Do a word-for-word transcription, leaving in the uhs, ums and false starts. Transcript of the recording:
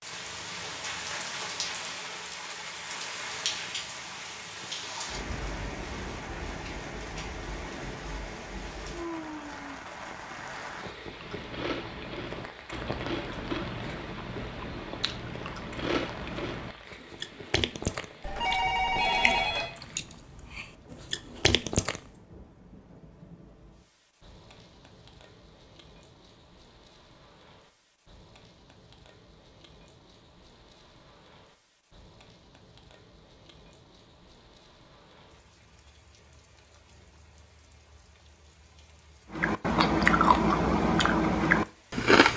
(no speech)